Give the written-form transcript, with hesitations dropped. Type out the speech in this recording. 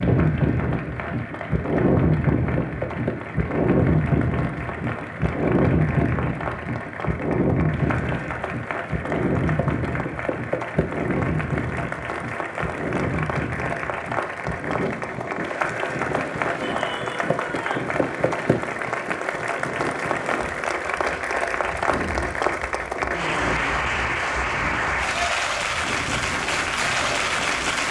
(no speech)